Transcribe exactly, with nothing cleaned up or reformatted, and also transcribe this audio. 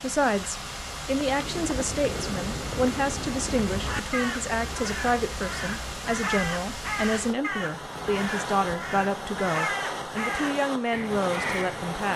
Besides, in the actions of a statesman, one has to distinguish between his acts as a private person, as a general, and as an emperor. He and his daughter got up to go, and the two young men rose to let them pass.